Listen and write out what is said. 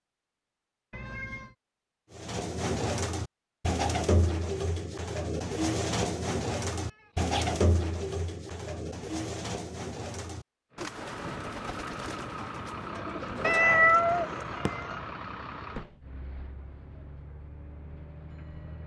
(no speech)